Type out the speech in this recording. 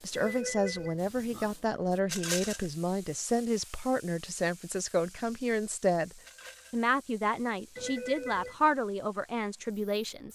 Mr. Irving says whenever he got that letter, he made up his mind to send his partner to San Francisco and come here instead. To Matthew that night, she did laugh heartily over Anne's tribulations.